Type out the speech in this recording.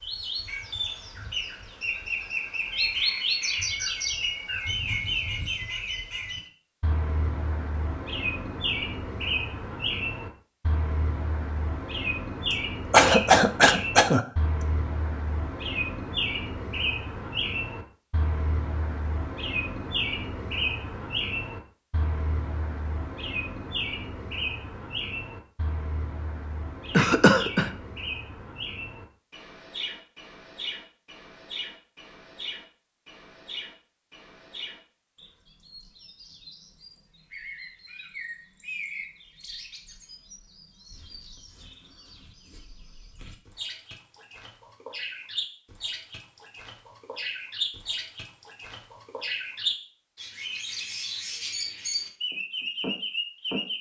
(no speech)